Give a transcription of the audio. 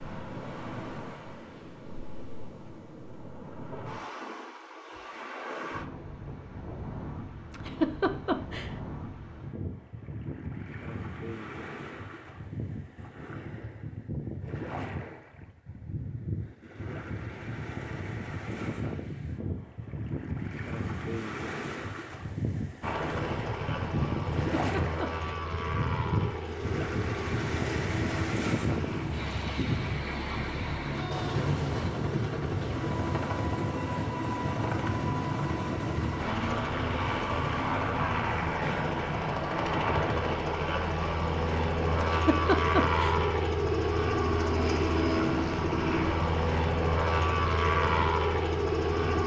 (no speech)